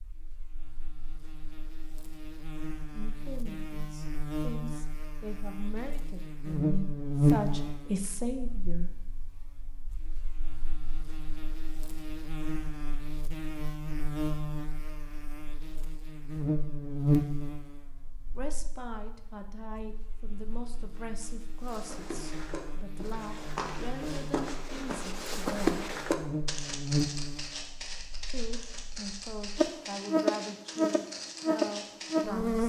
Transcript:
Since they have merited such a Savior. Respite had died from the most oppressive crosses, but love rather than easy to bear. Too, I thought I would rather choose hell than